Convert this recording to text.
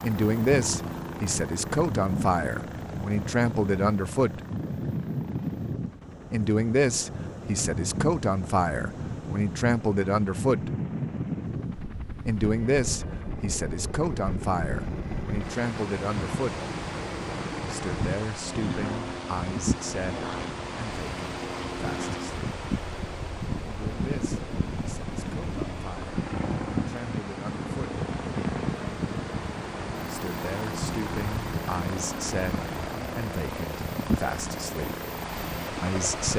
In doing this, he set his coat on fire when he trampled it underfoot. In doing this, he set his coat on fire when he trampled it underfoot. In doing this, he set his coat on fire when he trampled it underfoot. He stood there, stooping, eyes set, and taken fast asleep. In doing this, he set his coat on fire when he trampled it underfoot. He stood there, stooping, eyes set, and vacant, fast asleep. Eyes set.